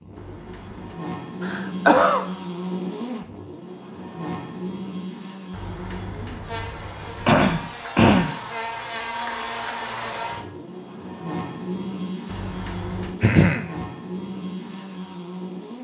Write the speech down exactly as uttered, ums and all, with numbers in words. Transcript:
(no speech)